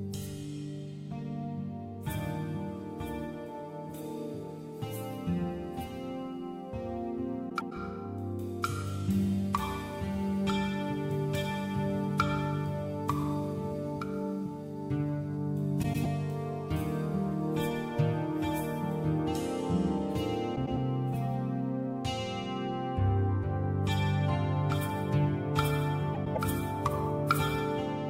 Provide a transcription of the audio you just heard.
(no speech)